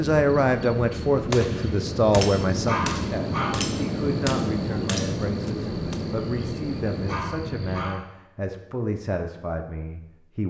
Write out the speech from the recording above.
As I arrived, I went forthwith to the stall where my son was kept. He could not return my embraces, but received them in such a manner as fully satisfied me he